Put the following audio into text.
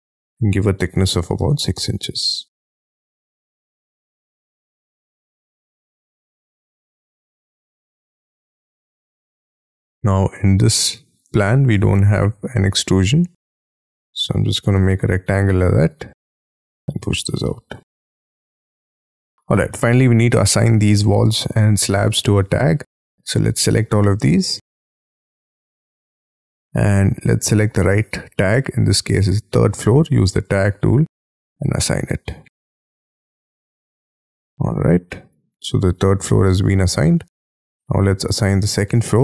give a thickness of about 6 inches. Now in this plan we don't have an extrusion, so I'm just going to make a rectangle like that and push this out. Alright, finally we need to assign these walls and slabs to a tag. So let's select all of these and let's select the right tag. In this case is 3rd floor. Use the tag tool and assign it. Alright, so the 3rd floor has been assigned. Now let's assign the 2nd floor.